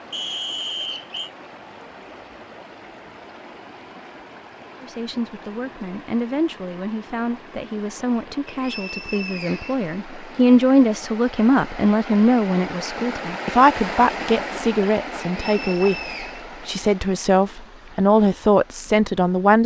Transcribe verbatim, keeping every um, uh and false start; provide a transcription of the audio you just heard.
Conversations with the workmen, and eventually, when he found that he was somewhat too casual to please his employer, he enjoined us to look him up and let him know when it was school time. If I could but get cigarettes and take a whiff, she said to herself, and all her thoughts centred on the wonder